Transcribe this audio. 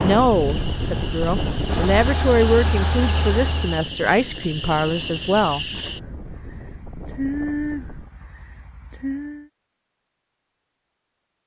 "No," said the girl. "The laboratory work includes for this semester ice cream parlors as well."